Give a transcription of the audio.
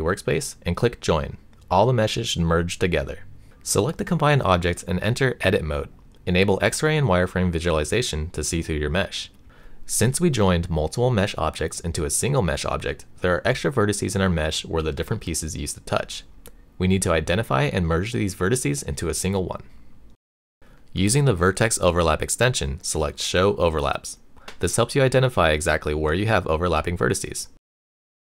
workspace and click Join. All the meshes should merge together. Select the combined objects and enter Edit Mode. Enable X-ray and wireframe visualization to see through your mesh. Since we joined multiple mesh objects into a single mesh object, there are extra vertices in our mesh where the different pieces used to touch. We need to identify and merge these vertices into a single one. Using the Vertex Overlap extension, select Show Overlaps. This helps you identify exactly where you have overlapping vertices.